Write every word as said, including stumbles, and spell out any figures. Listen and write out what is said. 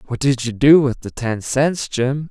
What did you do with the ten cents, Jim?